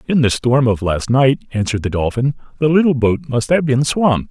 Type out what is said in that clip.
"In the storm of last night," answered the Dolphin, "the little boat must have been swamped.